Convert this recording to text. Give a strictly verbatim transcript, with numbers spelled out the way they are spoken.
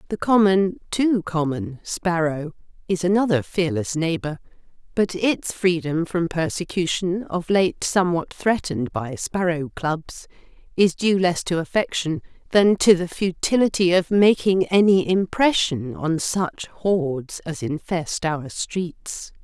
The common, too common, sparrow is another fearless neighbour, but its freedom from persecution, of late somewhat threatened by sparrow clubs, is due less to affection than to the futility of making any impression on such hordes as infest our streets.